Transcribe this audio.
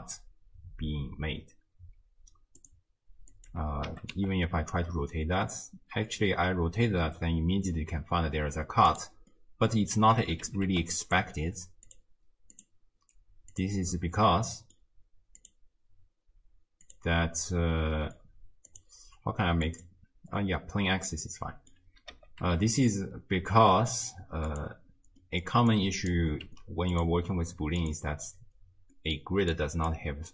being made. Even if I try to rotate that, actually I rotate that, then immediately can find that there is a cut, but it's not really expected. This is because that how can I make? Yeah, plain axis is fine. This is because a common issue when you are working with Boolean is that a grid does not have